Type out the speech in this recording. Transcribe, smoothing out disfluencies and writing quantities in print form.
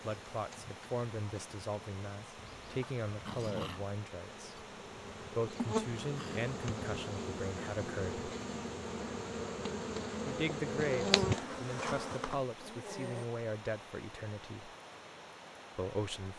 Blood clots had formed in this dissolving mass, taking on the color of wine dregs. Both contusion and concussion of the brain had occurred. We dig the graves and entrust the polyps with sealing away our dead for eternity. Though ocean